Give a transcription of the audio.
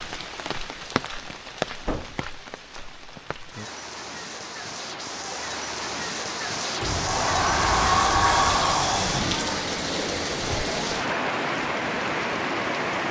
(no speech)